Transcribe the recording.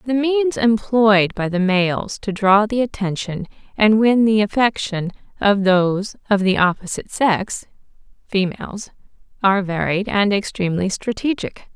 The means employed by the males to draw the attention and win the affection of those of the opposite sex, females, are varied and extremely strategic.